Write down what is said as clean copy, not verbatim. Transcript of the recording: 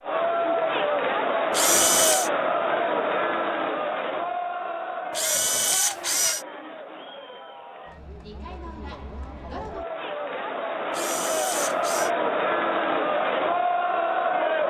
(no speech)